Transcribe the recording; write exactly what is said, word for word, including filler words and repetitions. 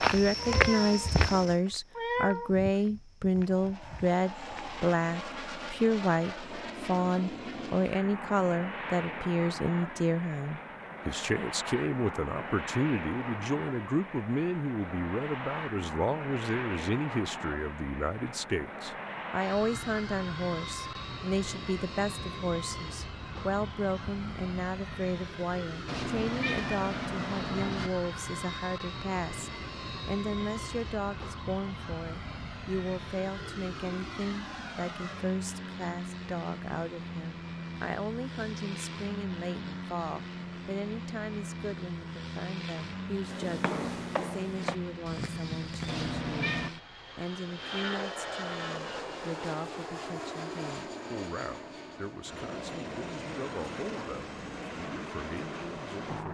The recognized colors are gray, brindle, red, black, pure white, fawn, or any color that appears in the deerhound. His chance came with an opportunity to join a group of men who will be read about as long as there is any history of the United States. I always hunt on a horse, and they should be the best of horses, well broken and not afraid of wire. Training a dog to hunt young wolves is a harder task, and unless your dog is born for it, you will fail to make anything like a first-class dog out of him. I only hunt in spring and late in fall, but any time is good when you can find them. Use judgment, the same as you would want someone to use you. And in a few nights' training, your dog will be catching game. All round, there was constant danger of a holdup, either from Indians or from